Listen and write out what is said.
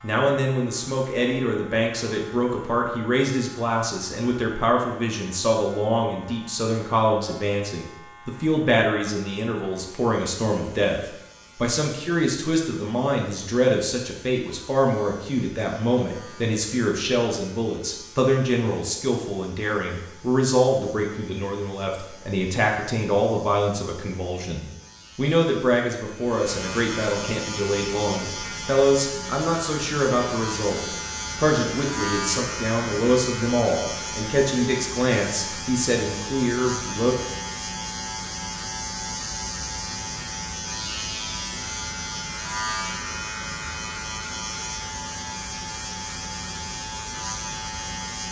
Now and then when the smoke eddied or the banks of it broke apart, he raised his glasses and with their powerful vision saw the long and deep Southern columns advancing, the field batteries in the intervals pouring a storm of death. By some curious twist of the mind, his dread of such a fate was far more acute at that moment than his fear of shells and bullets. Southern generals, skillful and daring, were resolved to break through the Northern left, and the attack retained all the violence of a convulsion. We know that Bragg is before us, and a great battle can't be delayed long. Fellows, I'm not so sure about the result. Sergeant Whitley had sunk down the lowest of them all, and catching Dick's glance, he said in clear, low